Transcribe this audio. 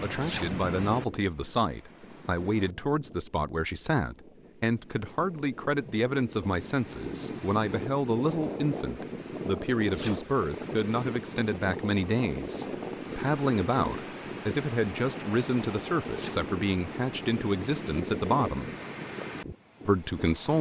Attracted by the novelty of the sight, I waded towards the spot where she sat, and could hardly credit the evidence of my senses when I beheld a little infant, the period of whose birth could not have extended back many days, paddling about as if it had just risen to the surface after being hatched into existence at the bottom. To console